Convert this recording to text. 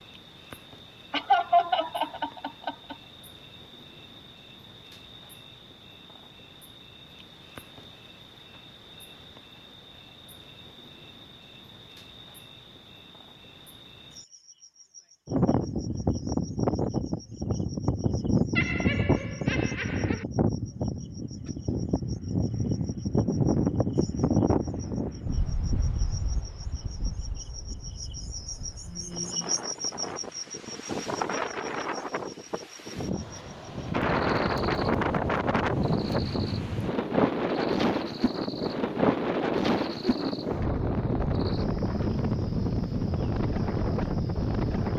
(no speech)